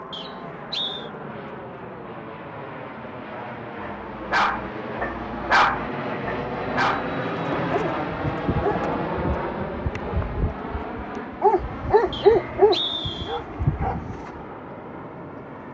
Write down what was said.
(no speech)